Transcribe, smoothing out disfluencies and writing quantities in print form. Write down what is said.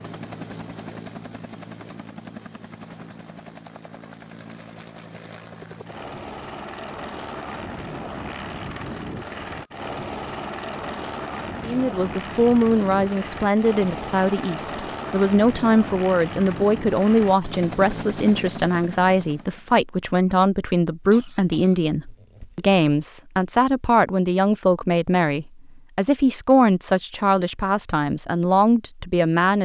It was the full moon rising splendid in the cloudy east. There was no time for words, and the boy could only watch in breathless interest and anxiety the fight which went on between the brute and the Indian. Games, and sat apart when the young folk made merry, as if he scorned such childish pastimes, and longed to be a man